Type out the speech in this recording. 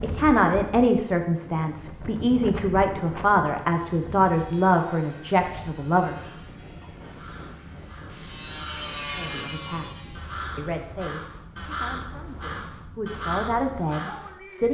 It cannot in any circumstance be easy to write to a father as to his daughter's love for an objectionable lover. A red face, who was crawled out of bed,